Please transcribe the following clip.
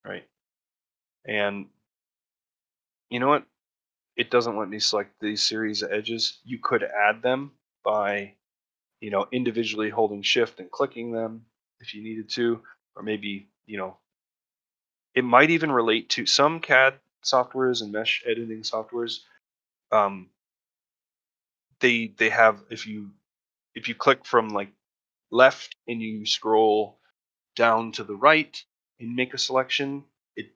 right? And you know what? It doesn't let me select these series of edges. You could add them by, individually holding shift and clicking them if you needed to, or maybe, it might even relate to some CAD softwares and mesh editing softwares. They have, if you click from like left and you scroll down to the right and make a selection, it